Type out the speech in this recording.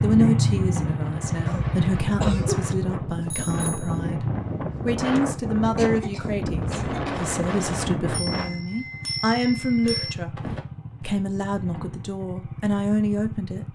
There were no tears in her eyes now, and her countenance was lit up by a calm pride. "Greetings to the mother of Eucrates," he said as he stood before Ione. "I am from Leuctra." Came a loud knock at the door, and Ione opened it.